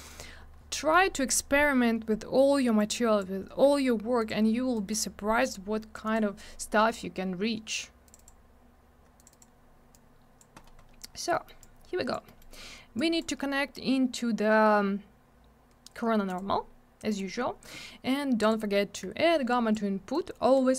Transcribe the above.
Try to experiment with all your material, with all your work, and you will be surprised what kind of stuff you can reach. So, here we go. We need to connect into the Corona Normal, as usual. And don't forget to add gamma to input, always